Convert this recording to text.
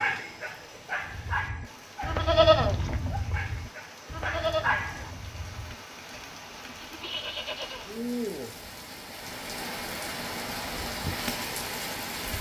(no speech)